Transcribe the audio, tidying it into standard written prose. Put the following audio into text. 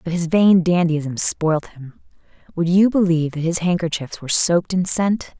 but his vain dandyism spoilt him. Would you believe that his handkerchiefs were soaked in scent?